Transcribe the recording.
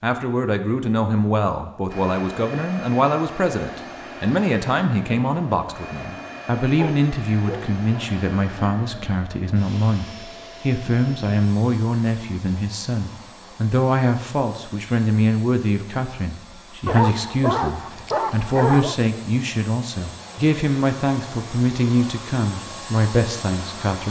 Afterward I grew to know him well, both while I was governor and while I was president, and many a time he came on and boxed with me. I believe an interview would convince you that my father's character is not mine. He affirms I am more your nephew than his son, and though I have faults which render me unworthy of Catherine, she has excused them, and for her sake you should also. I gave him my thanks for permitting you to come. My best thanks, Catherine.